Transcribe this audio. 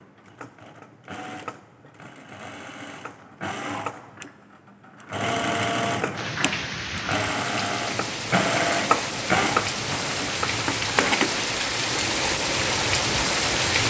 (no speech)